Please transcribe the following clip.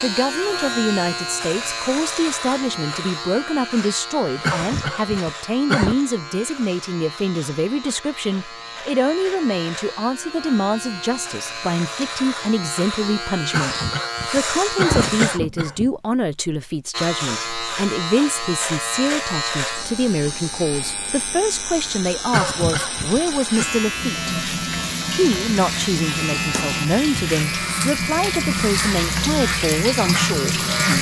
The government of the United States caused the establishment to be broken up and destroyed, and, having obtained the means of designating the offenders of every description, it only remained to answer the demands of justice by inflicting an exemplary punishment. The contents of these letters do honor to Lafitte's judgment and evince his sincere attachment to the American cause. The first question they asked was, where was Mr. Lafitte? He, not choosing to make himself known to them, replied that the person they inquired for was on shore.